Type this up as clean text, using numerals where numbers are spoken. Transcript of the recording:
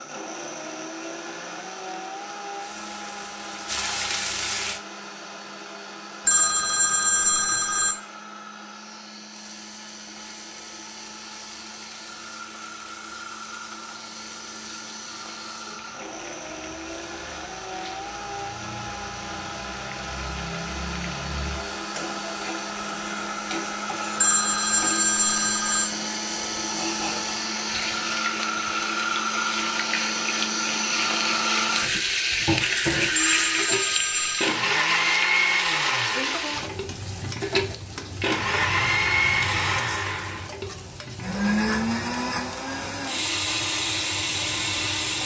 (no speech)